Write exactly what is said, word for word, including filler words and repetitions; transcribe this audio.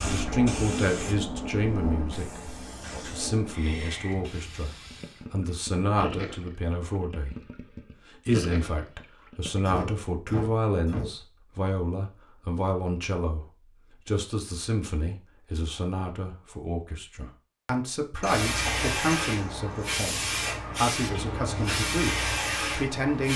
The string quartet is to chamber music, the symphony is to orchestra, and the sonata to the pianoforte is in fact a sonata for two violins, viola and violoncello, just as the symphony is a sonata for orchestra. And surprised the countenance of the Prince, as he was accustomed to do, pretending